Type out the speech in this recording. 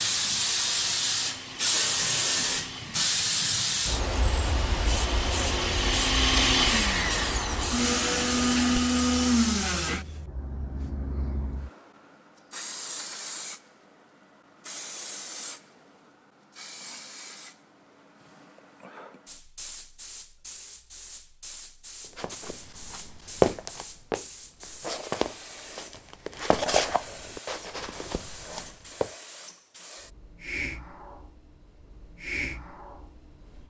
(no speech)